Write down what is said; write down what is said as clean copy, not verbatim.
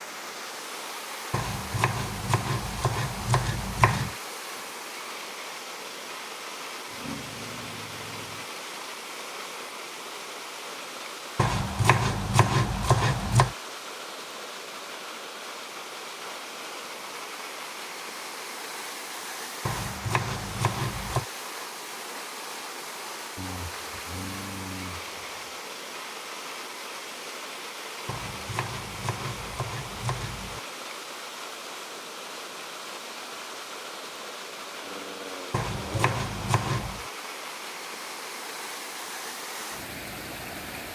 (no speech)